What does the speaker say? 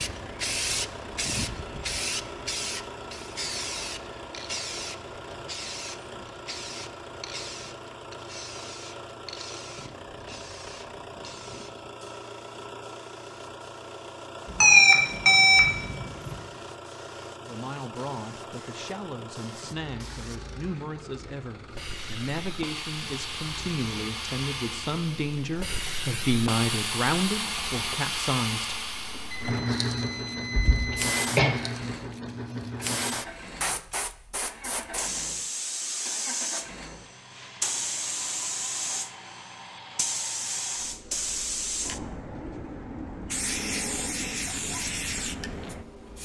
But the shallows and snags are as numerous as ever, and navigation is continually attended with some danger of being either grounded or capsized.